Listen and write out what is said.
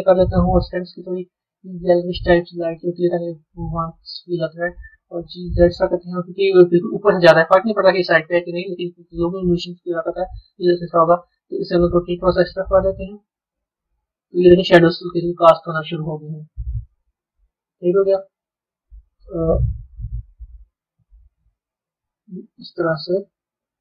कर लेते हैं वो स्टेप्स की थोड़ी येलोइश टाइप से लाइट होती है ताकि वहाँ फील आता है। और जी जैसा करते हैं क्योंकि बिल्कुल ऊपर से ज्यादा है, फर्क नहीं पड़ता कि साइड पे है कि नहीं, लेकिन ग्लोबल इल्यूमिनेशन की जरूरत है जैसे ऐसा होगा। तो इसे हम लोग थोड़ा सा एक्स्ट्रा कर देते हैं। तो ये देखिए शेडोज कास्ट होना शुरू हो गए हैं। ठीक हो गया। इस तरह से